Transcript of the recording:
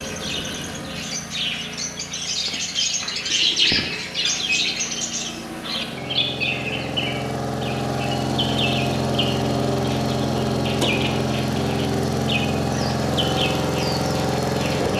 (no speech)